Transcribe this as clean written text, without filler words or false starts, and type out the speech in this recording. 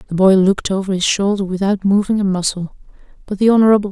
The boy looked over his shoulder without moving a muscle, but the Honorable